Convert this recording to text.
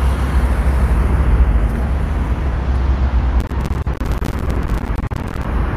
(no speech)